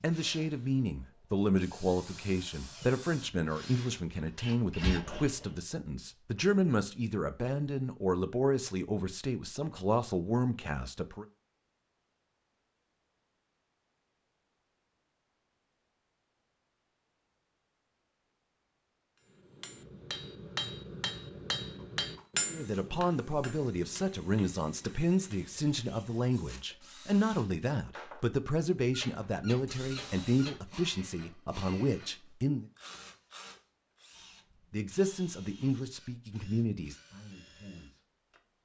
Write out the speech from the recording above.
and the shade of meaning, the limited qualification that a Frenchman or Englishman can attain with a mere twist of the sentence, the German must either abandon or laboriously overstate with some colossal worm cast that upon the probability of such a renaissance depends the extension of the language, and not only that, but the preservation of that military and naval efficiency upon which, in the existence of the English-speaking communities finally depends.